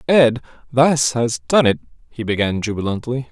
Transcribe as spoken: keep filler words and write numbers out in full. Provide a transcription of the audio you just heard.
Ed thus has done it, he began jubilantly.